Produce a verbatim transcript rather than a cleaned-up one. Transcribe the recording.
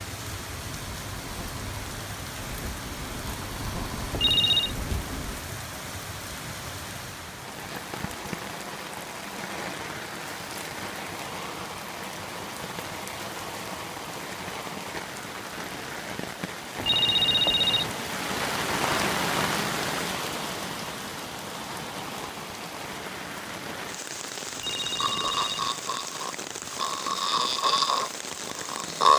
(no speech)